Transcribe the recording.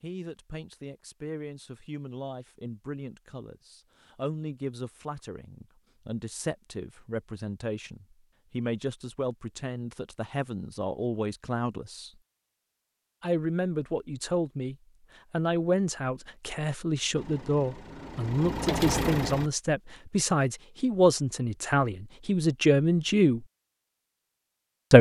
He that paints the experience of human life in brilliant colours only gives a flattering and deceptive representation. He may just as well pretend that the heavens are always cloudless. I remembered what you told me, and I went out, carefully shut the door, and looked at his things on the step. Besides, he wasn't an Italian, he was a German Jew.